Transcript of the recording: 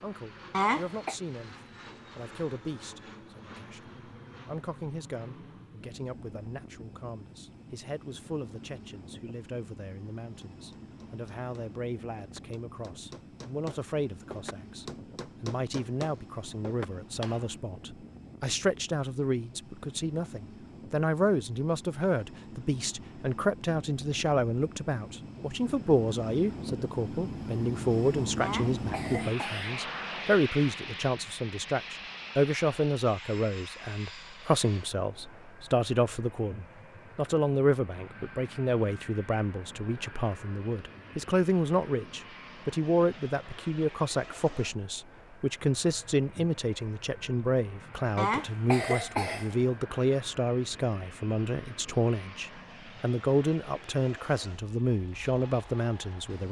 Uncle, you have not seen anything, but I've killed a beast, said Lukashka, uncocking his gun and getting up with unnatural calmness. His head was full of the Chechens who lived over there in the mountains, and of how their brave lads came across and were not afraid of the Cossacks, and might even now be crossing the river at some other spot. I stretched out of the reeds, but could see nothing. Then I rose, and he must have heard the beast, and crept out into the shallow and looked about. "Watching for boars, are you?" said the corporal, bending forward and scratching his back with both hands, very pleased at the chance of some distraction. Ergushov and Nazarka rose and, crossing themselves, started off for the cordon, not along the riverbank, but breaking their way through the brambles to reach a path in the wood. His clothing was not rich, but he wore it with that peculiar Cossack foppishness which consists in imitating the Chechen brave. A cloud that had moved westward revealed the clear, starry sky from under its torn edge, and the golden upturned crescent of the moon shone above the mountains with a